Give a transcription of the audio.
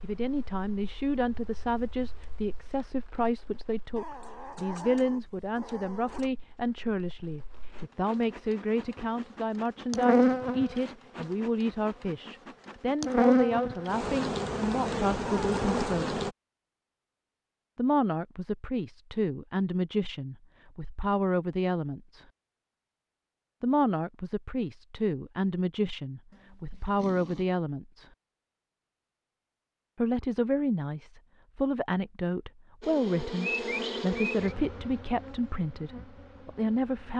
If at any time they shewed unto the savages the excessive price which they took, these villains would answer them roughly and churlishly, If thou make so great account of thy merchandise, eat it, and we will eat our fish. Then fell they out a-laughing, and mocked us with open throat. The monarch was a priest, too, and a magician, with power over the elements. The monarch was a priest, too, and a magician, with power over the elements. Her letters are very nice, full of anecdote, well written, letters that are fit to be kept and printed, but they are never found